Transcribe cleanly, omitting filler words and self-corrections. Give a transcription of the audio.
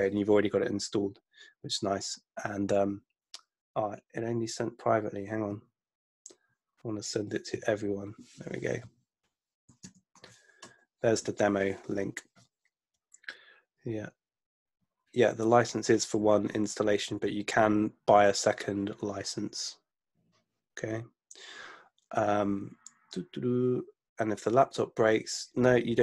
and you've already got it installed, which is nice. And it only sent privately. Hang on, I want to send it to everyone. There we go. There's the demo link. Yeah, the license is for one installation, but you can buy a second license. Okay. And if the laptop breaks, no, you don't.